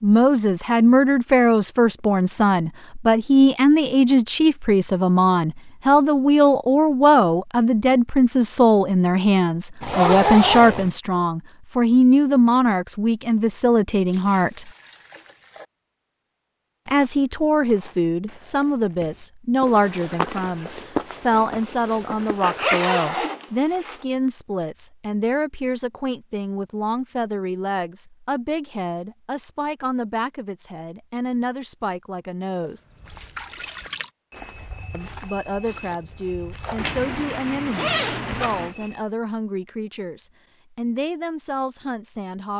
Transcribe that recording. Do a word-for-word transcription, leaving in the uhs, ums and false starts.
Moses had murdered Pharaoh's firstborn son, but he and the aged chief priests of Ammon held the weal or woe of the dead prince's soul in their hands, a weapon sharp and strong, for he knew the monarch's weak and vacillating heart. As he tore his food, some of the bits, no larger than crumbs, fell and settled on the rocks below. Then its skin splits, and there appears a quaint thing with long feathery legs, a big head, a spike on the back of its head, and another spike like a nose. But other crabs do, and so do anemones, gulls, and other hungry creatures, and they themselves hunt sand hogs.